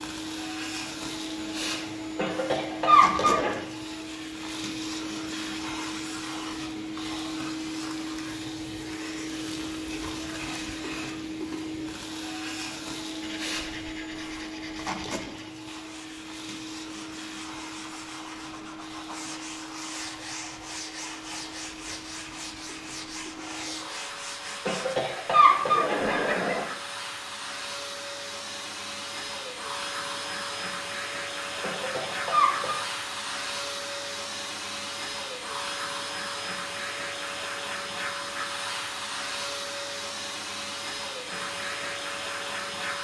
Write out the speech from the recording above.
(no speech)